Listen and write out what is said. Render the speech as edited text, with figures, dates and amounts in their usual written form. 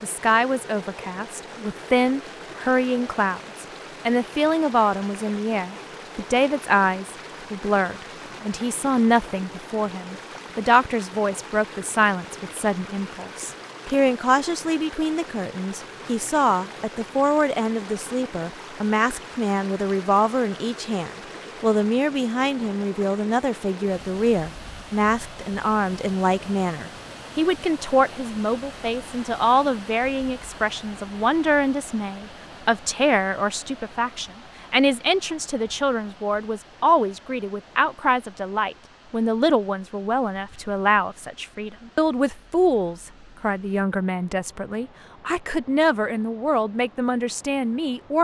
The sky was overcast, with thin, hurrying clouds, and the feeling of autumn was in the air. But David's eyes were blurred, and he saw nothing before him. The doctor's voice broke the silence with sudden impulse. Peering cautiously between the curtains, he saw, at the forward end of the sleeper, a masked man with a revolver in each hand, while the mirror behind him revealed another figure at the rear, masked and armed in like manner. He would contort his mobile face into all the varying expressions of wonder and dismay, of terror or stupefaction, and his entrance to the children's ward was always greeted with outcries of delight when the little ones were well enough to allow of such freedom. "Filled with fools!" cried the younger man desperately. "I could never in the world make them understand me or